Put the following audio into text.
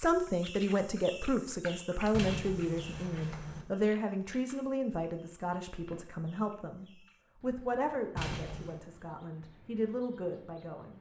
Some think that he went to get proofs against the parliamentary leaders in England of their having treasonably invited the Scottish people to come and help them. With whatever object he went to Scotland, he did little good by going.